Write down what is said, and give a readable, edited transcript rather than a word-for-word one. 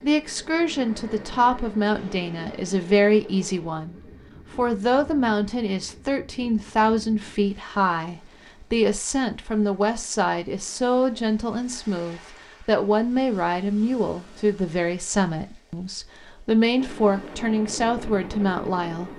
The excursion to the top of Mount Dana is a very easy one, for though the mountain is 13,000 feet high, the ascent from the west side is so gentle and smooth that one may ride a mule to the very summit. The main fork turning southward to Mount Lyell